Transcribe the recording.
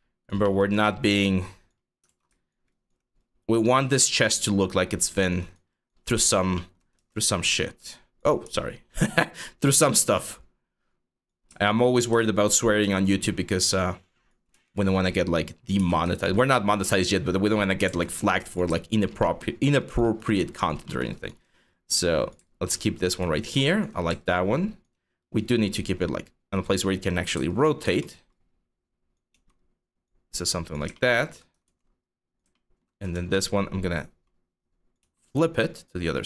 Remember, we're not being... We want this chest to look like it's been through some shit. Oh, sorry. Through some stuff. I'm always worried about swearing on YouTube because we don't want to get like demonetized. We're not monetized yet, but we don't want to get like flagged for like inappropriate content or anything. So let's keep this one right here. I like that one. We do need to keep it like in a place where it can actually rotate. So something like that. And then this one, I'm gonna flip it to the other